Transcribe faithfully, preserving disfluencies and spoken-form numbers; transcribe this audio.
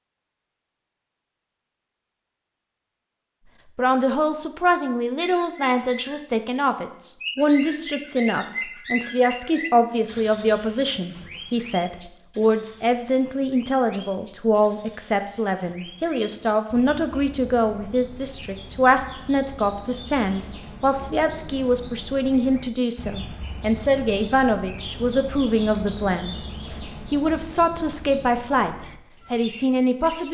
But on the whole, surprisingly little advantage was taken of it. "One district's enougenough, and Sviazhsky's obviously of the opposition," he said, words evidently intelligible to all except Levin. Heliostov would not agree to go with his district to ask Snetkov to stand, while Sviazhsky was persuading him to do so, and Sergey Ivanovitch was approving of the plan. He would have sought to escape by flight, had he seen any possibility